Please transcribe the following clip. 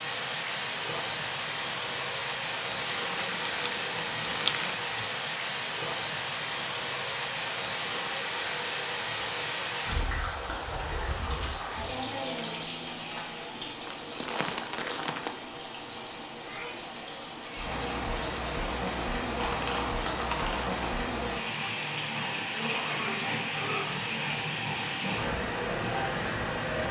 (no speech)